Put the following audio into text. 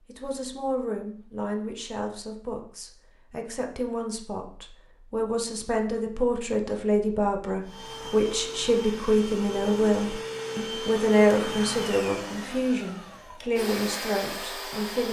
It was a small room lined with shelves of books, except in one spot, where was suspended the portrait of Lady Barbara, which she had bequeathed in her will. With an air of considerable confusion, clearing his throat and feeling